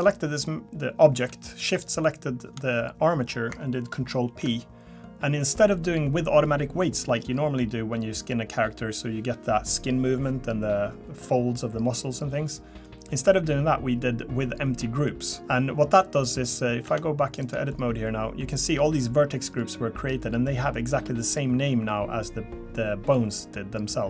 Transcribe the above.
selected the object, shift selected the armature and did Control P. And instead of doing with automatic weights like you normally do when you skin a character, so you get that skin movement and the folds of the muscles and things, instead of doing that, we did with empty groups. And what that does is, if I go back into edit mode here now, you can see all these vertex groups were created and they have exactly the same name now as the bones did themselves.